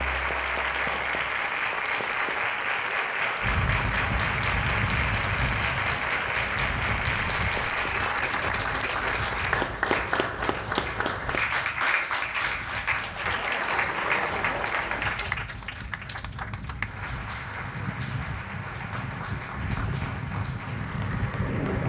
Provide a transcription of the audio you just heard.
(no speech)